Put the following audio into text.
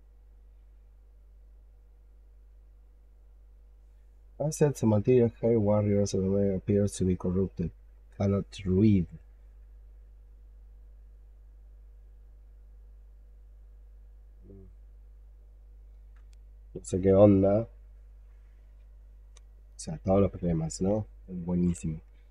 I said some material hair warriors appears to be corrupted. Cannot read. No sé qué onda. O sea, todos los problemas, ¿no? Buenísimo.